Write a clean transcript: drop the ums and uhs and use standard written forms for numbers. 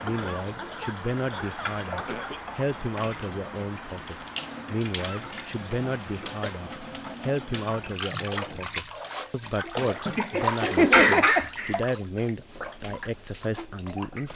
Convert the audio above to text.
should Bernard be harder? Help him out of your own pocket. Meanwhile, should Bernard be harder? Help him out of your own pocket. But what Bernard might say, should I remain I exercised undue influence?